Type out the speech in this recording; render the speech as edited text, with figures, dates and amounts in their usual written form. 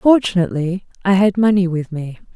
Fortunately, I had money with me.